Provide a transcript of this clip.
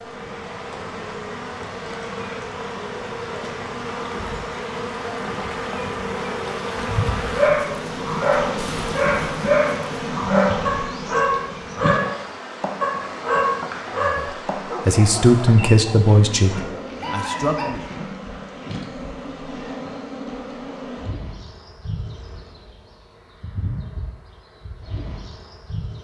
As he stooped and kissed the boy's cheek, I struggled.